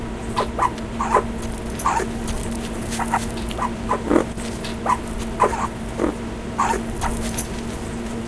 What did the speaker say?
(no speech)